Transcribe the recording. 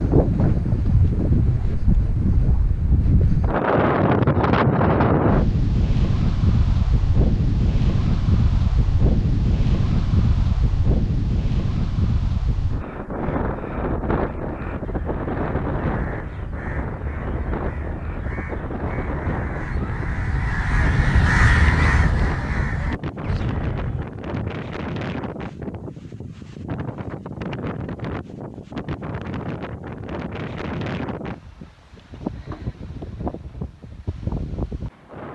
(no speech)